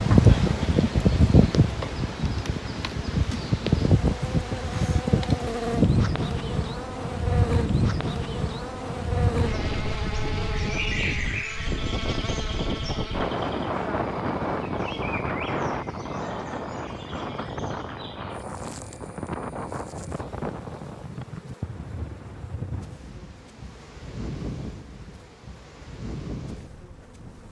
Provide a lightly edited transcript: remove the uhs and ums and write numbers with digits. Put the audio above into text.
(no speech)